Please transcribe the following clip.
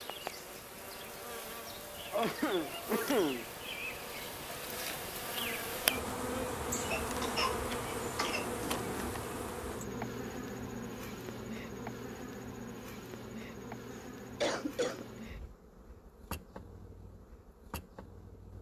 (no speech)